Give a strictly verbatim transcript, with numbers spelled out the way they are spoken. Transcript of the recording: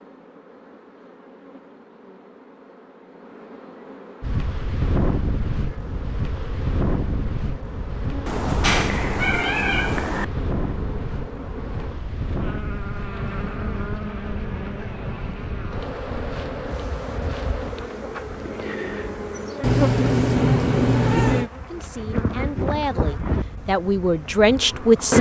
Concede and gladly that we were drenched with